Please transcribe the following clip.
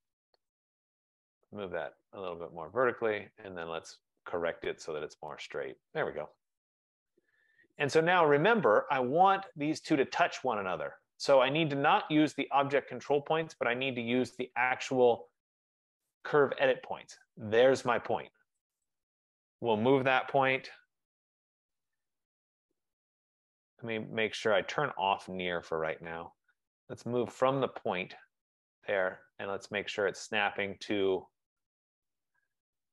Move that a little bit more vertically, and then let's correct it so that it's more straight. There we go. And so now remember, I want these two to touch one another. So I need to not use the object control points, but I need to use the actual curve edit points. There's my point. We'll move that point. Let me make sure I turn off near for right now. Let's move from the point there, and let's make sure it's snapping to